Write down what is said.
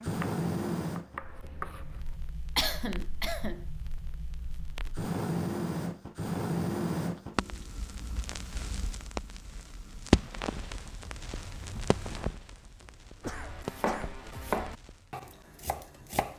(no speech)